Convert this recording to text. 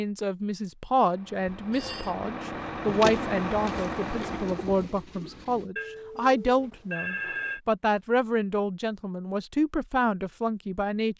of Mrs. Podge and Miss Podge, the wife and daughter of the principal of Lord Buckram's College, I don't know, but that reverend old gentleman was too profound a flunkey by nature